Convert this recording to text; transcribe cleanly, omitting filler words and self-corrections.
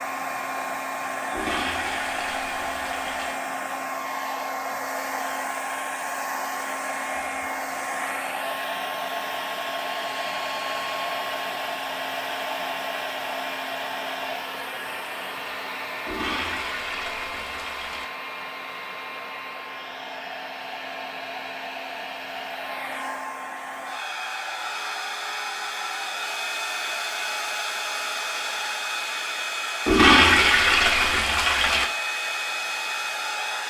(no speech)